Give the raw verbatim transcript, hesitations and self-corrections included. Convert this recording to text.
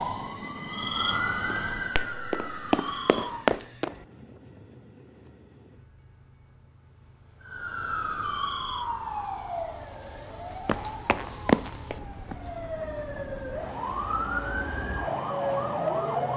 (no speech)